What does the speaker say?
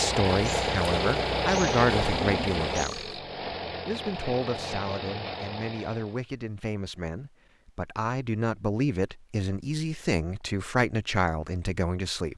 story, however, I regard with a great deal of doubt. It has been told of Saladin and many other wicked and famous men, but I do not believe it is an easy thing to frighten a child into going to sleep.